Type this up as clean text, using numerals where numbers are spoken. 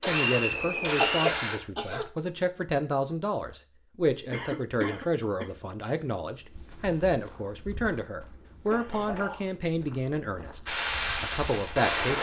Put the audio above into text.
Henrietta's personal response to this request was a check for $10,000, which, as Secretary and Treasurer of the fund, I acknowledged, and then, of course, returned to her. Whereupon her campaign began in earnest. A couple of fat papers